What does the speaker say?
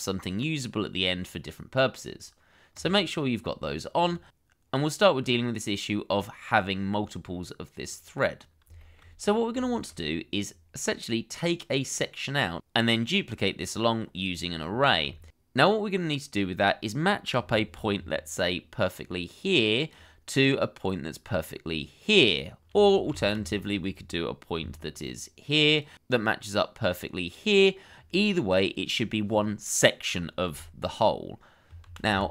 something usable at the end for different purposes. So make sure you've got those on, and we'll start with dealing with this issue of having multiples of this thread. So what we're going to want to do is essentially take a section out and then duplicate this along using an array. Now what we're going to need to do with that is match up a point, let's say perfectly here, to a point that's perfectly here. Or alternatively, we could do a point that is here, that matches up perfectly here. Either way, it should be one section of the whole. Now,